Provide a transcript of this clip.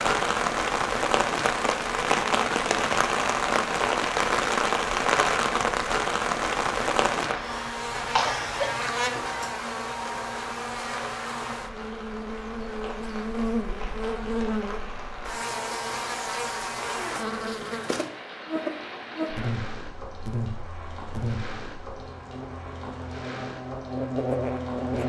(no speech)